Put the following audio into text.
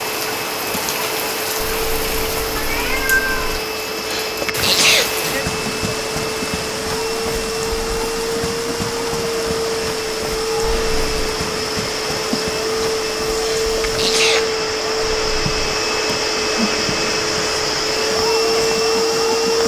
(no speech)